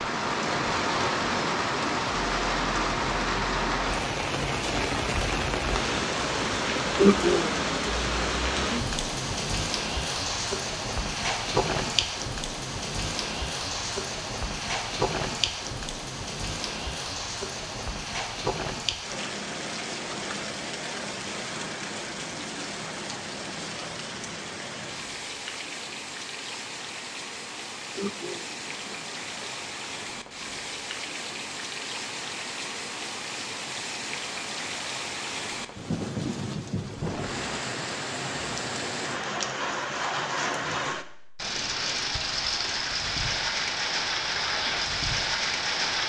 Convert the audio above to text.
(no speech)